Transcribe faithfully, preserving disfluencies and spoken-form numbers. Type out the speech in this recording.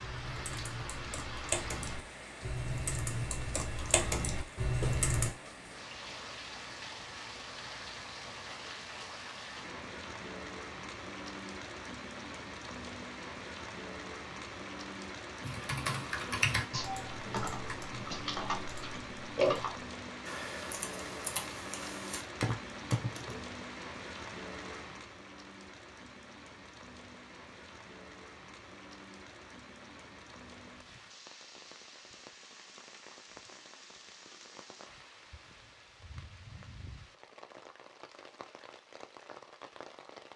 (no speech)